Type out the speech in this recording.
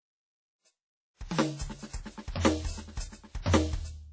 (no speech)